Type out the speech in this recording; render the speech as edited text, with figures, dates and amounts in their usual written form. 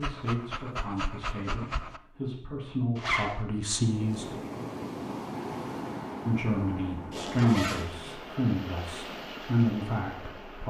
estates were confiscated, his personal property seized. In Germany, strangers, homeless, and in fact,